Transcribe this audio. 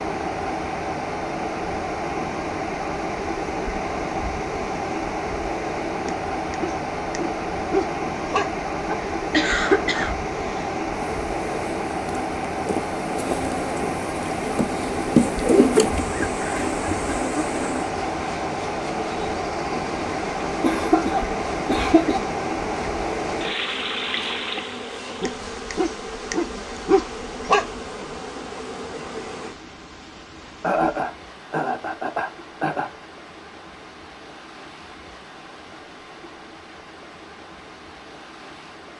(no speech)